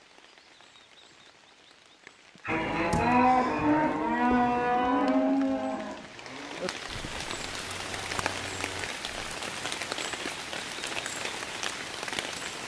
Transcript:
(no speech)